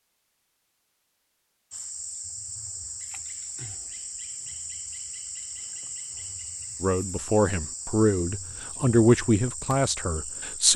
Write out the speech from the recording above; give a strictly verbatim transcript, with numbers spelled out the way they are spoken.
Road before him, Perude, under which we have classed her,